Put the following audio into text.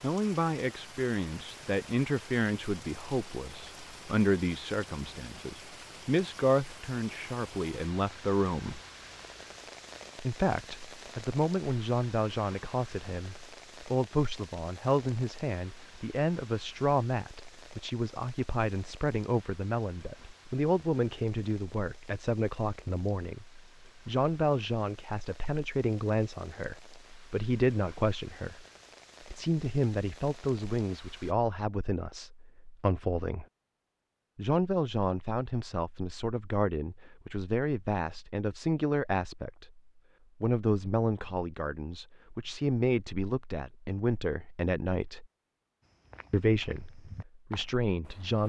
Knowing by experience that interference would be hopeless under these circumstances, Miss Garth turned sharply and left the room. In fact, at the moment when Jean Valjean accosted him, old Fauchelevent held in his hand the end of a straw mat which he was occupied in spreading over the melon bed. When the old woman came to do the work at 7 o'clock in the morning, Jean Valjean cast a penetrating glance on her, but he did not question her. It seemed to him that he felt those wings which we all have within us, unfolding. Jean Valjean found himself in a sort of garden which was very vast and of singular aspect, one of those melancholy gardens which seem made to be looked at in winter and at night. Observation restrained Jean